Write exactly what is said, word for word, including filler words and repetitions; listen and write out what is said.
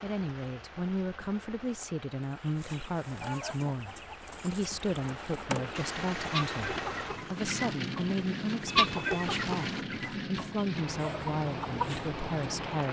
At any rate, when we were comfortably seated in our own compartment once more, and he stood on the footboard just about to enter, of a sudden he made an unexpected dash back, and flung himself wildly into a Paris carriage.